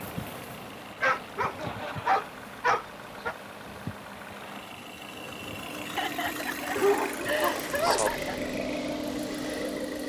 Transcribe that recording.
(no speech)